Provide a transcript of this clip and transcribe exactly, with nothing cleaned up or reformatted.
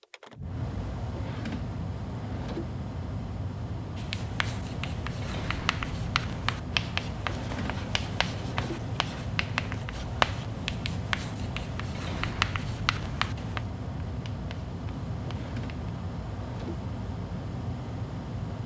(no speech)